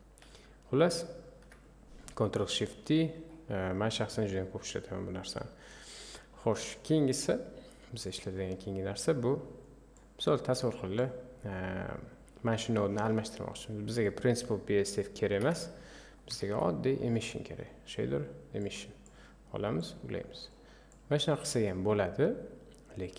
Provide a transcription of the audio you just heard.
Xullas, Ctrl Shift T, men shaxsan juda ko'p ishlataman bu narsani. Xo'sh, keyingisi biz ishlatadigan keyingi narsa bu. Misol tasavvur qilaylik, men shu nodni almashtirmoqchiman. Bizga Principal BSF kerak emas. Bizga oddiy emission kerak. Shader emission olamiz, ulaymiz. Mana shunaqa qilsa ham bo'ladi, lekin